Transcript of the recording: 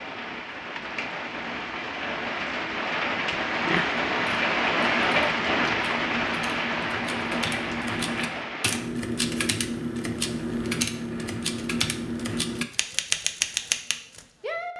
(no speech)